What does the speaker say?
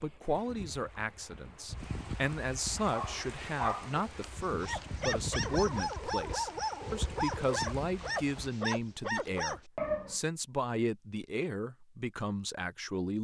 But qualities are accidents, and as such should have not the first, but a subordinate place. First, because light gives a name to the air, since by it the air becomes actually